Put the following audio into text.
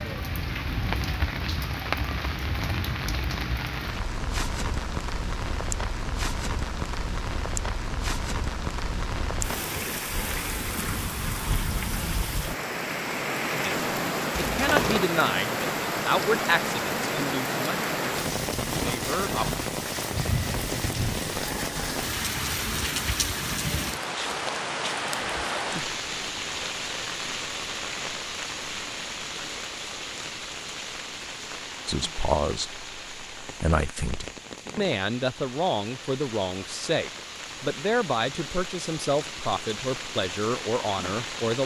Denied outward accidents induce much favor paused, and I thinked, man doth a wrong for the wrong's sake, but thereby to purchase himself profit or pleasure or honor or the